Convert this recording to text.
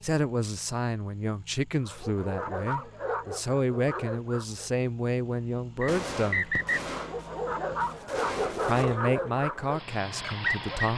Said it was a sign when young chickens flew that way, and so he reckoned it was the same way when young birds done it. Try and make my carcass come to the top.